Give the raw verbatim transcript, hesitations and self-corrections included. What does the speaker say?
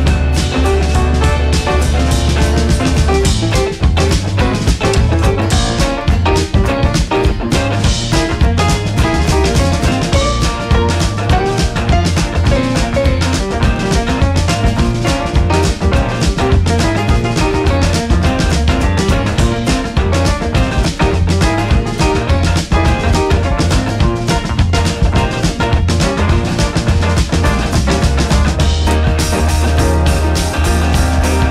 (no speech)